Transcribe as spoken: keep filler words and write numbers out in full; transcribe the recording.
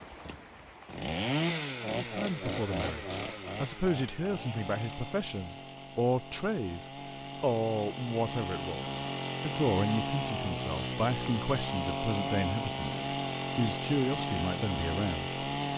Times before the marriage. I suppose you'd hear something about his profession, or trade, or whatever it was. To draw any attention to himself by asking questions of present-day inhabitants, whose curiosity might then be aroused.